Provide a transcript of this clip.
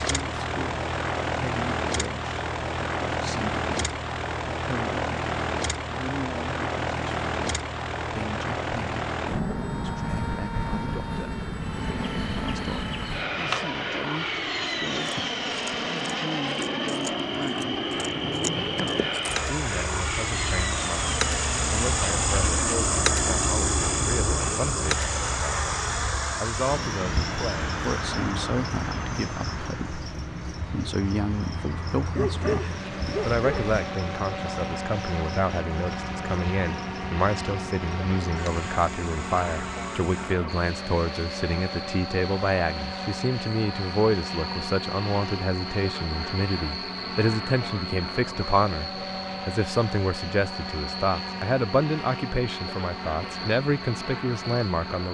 I resolved to go to the play. For it seemed so hard to give up hope, and so young and full of health and strength. But I recollect being conscious of his company without having noticed his coming in, and mine still sitting musing over the coffee room fire. Mr. Wickfield glanced towards her, sitting at the tea table by Agnes. She seemed to me to avoid his look with such unwanted hesitation and timidity, that his attention became fixed upon her, as if something were suggested to his thoughts. I had abundant occupation for my thoughts, and every conspicuous landmark on the